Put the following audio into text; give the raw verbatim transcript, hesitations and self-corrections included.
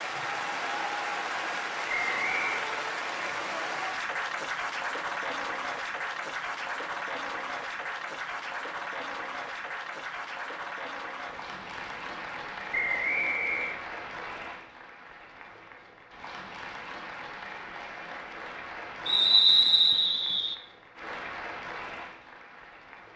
(no speech)